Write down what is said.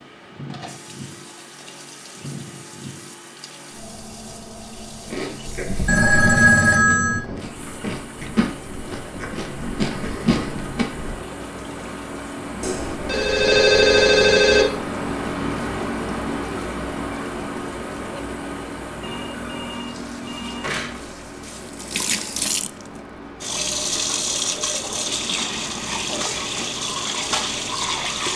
(no speech)